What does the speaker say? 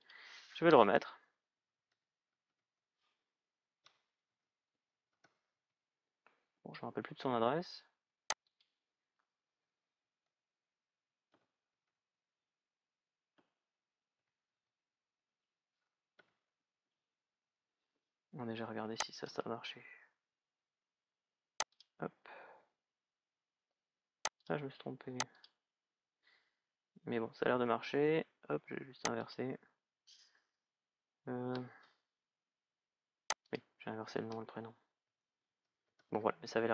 Je vais le remettre. Bon, je me rappelle plus de son adresse. On a déjà regardé si ça a marché. Hop. Ah, je me suis trompé. Mais bon, ça a l'air de marcher. Hop, j'ai juste inversé. Oui, j'ai inversé le nom et le prénom. Bon voilà, mais ça avait l'air